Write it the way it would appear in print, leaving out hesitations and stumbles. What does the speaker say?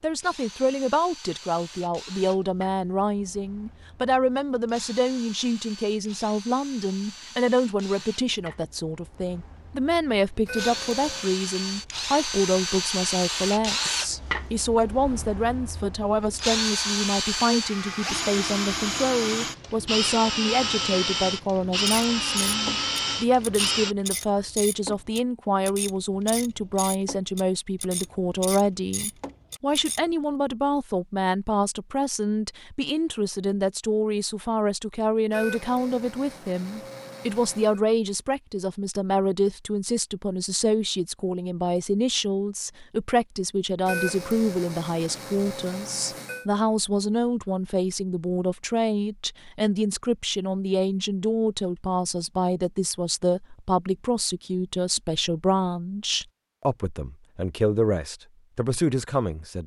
"There's nothing thrilling about it," growled the older man, rising. "But I remember the Macedonian shooting case in South London, and I don't want a repetition of that sort of thing. The man may have picked it up for that reason. I've bought old books myself for less." He saw at once that Ransford, however strenuously he might be fighting to keep his face under control, was most certainly agitated by the coroner's announcement. The evidence given in the first stages of the inquiry was all known to Bryce and to most people in the court already. Why should anyone but a Barthorpe man, past or present, be interested in that story so far as to carry an old account of it with him? It was the outrageous practice of Mr. Meredith to insist upon his associates calling him by his initials, a practice which had earned disapproval in the highest quarters. The house was an old one facing the Board of Trade, and the inscription on the ancient door told passers-by that this was the Public Prosecutor's Special Branch. "Up with them, and kill the rest. The pursuit is coming," said